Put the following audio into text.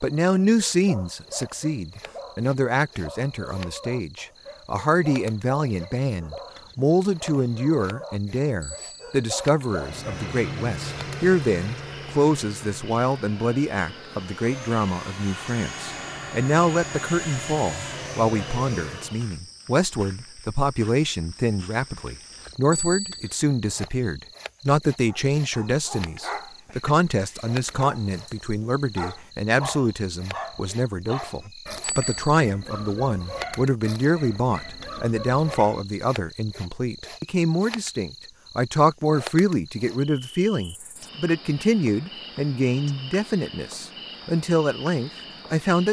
But now new scenes succeed, and other actors enter on the stage, a hardy and valiant band, molded to endure and dare, the discoverers of the Great West. Here then closes this wild and bloody act of the great drama of New France. And now let the curtain fall while we ponder its meaning. Westward, the population thinned rapidly. Northward, it soon disappeared. Not that they changed their destinies. The contest on this continent between liberty and absolutism was never doubtful. But the triumph of the one would have been dearly bought, and the downfall of the other incomplete. It became more distinct. I talked more freely to get rid of the feeling, but it continued and gained definiteness, until at length I found